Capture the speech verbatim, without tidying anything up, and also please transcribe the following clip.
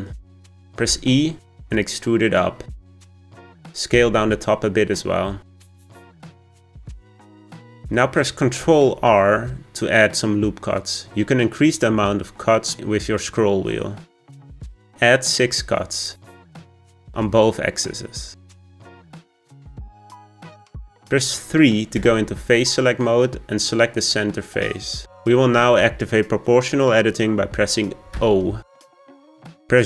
Press E and extrude it up. Scale down the top a bit as well. Now press control R to add some loop cuts. You can increase the amount of cuts with your scroll wheel. Add six cuts on both axes. Press three to go into face select mode and select the center face. We will now activate proportional editing by pressing O.